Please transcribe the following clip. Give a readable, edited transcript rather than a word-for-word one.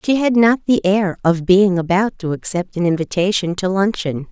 She had not the air of being about to accept an invitation to luncheon.